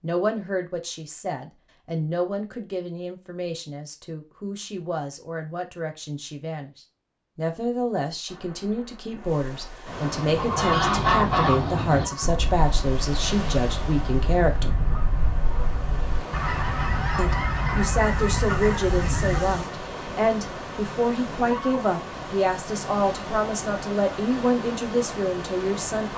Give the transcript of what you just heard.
No one heard what she said, and no one could give any information as to who she was or in what direction she vanished. Nevertheless, she continued to keep boarders, and to make attempts to captivate the hearts of such bachelors as she judged weak in character. He sat there so rigid and so white, and before he quite gave up, he asked us all to promise not to let anyone enter this room till your son